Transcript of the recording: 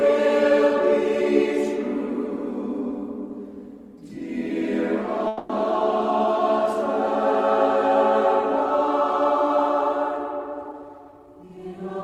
(no speech)